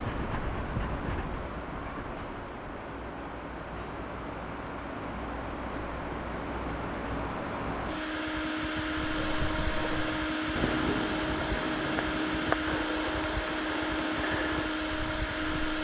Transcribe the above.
(no speech)